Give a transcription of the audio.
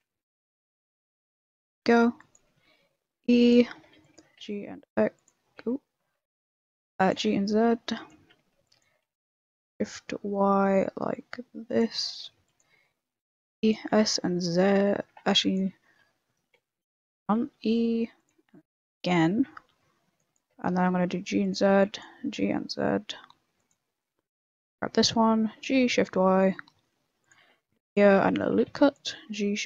Go. E, G and X. G and Z. Shift Y like this. E, S and Z. Actually, on E again. And then I'm going to do G and Z. G and Z. Grab this one. G, Shift Y. Here, and a loop cut. G,